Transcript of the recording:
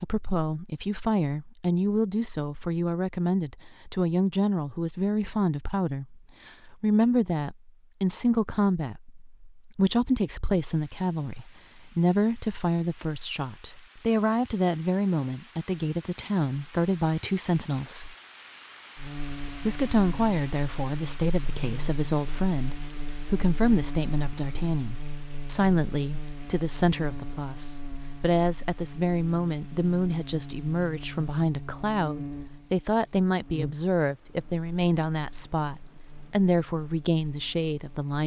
Apropos, if you fire, and you will do so, for you are recommended to a young general who is very fond of powder, remember that in single combat, which often takes place in the cavalry, never to fire the first shot. They arrived that very moment at the gate of the town, guarded by 2 sentinels. Mousqueton inquired, therefore, the state of the case of his old friend, who confirmed the statement of D'Artagnan, silently to the center of the Place. But as at this very moment the moon had just emerged from behind a cloud, they thought they might be observed if they remained on that spot, and therefore regained the shade of the lime